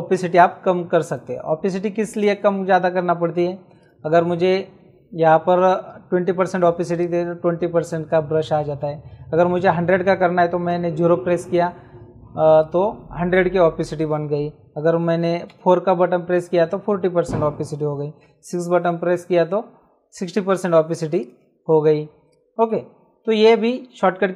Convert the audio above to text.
Opacity आप कम कर सकते हैं। ओपेसिटी किस लिए कम ज़्यादा करना पड़ती है? अगर मुझे यहाँ पर 20% ओपेसिटी दे तो 20% का ब्रश आ जाता है। अगर मुझे 100 का करना है तो मैंने 0 प्रेस किया तो 100 की ओपेसिटी बन गई। अगर मैंने 4 का बटन प्रेस किया तो 40% ओपेसिटी हो गई। 6 बटन प्रेस किया तो 60% ओपेसिटी हो गई। ओके, तो ये भी शॉर्टकट